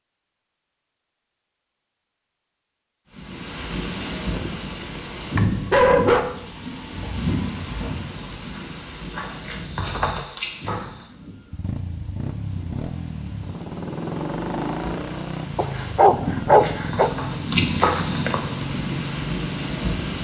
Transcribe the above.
(no speech)